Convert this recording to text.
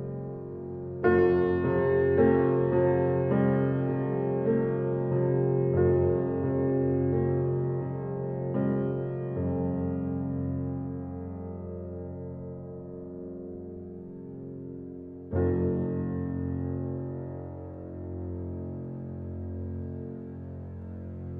(no speech)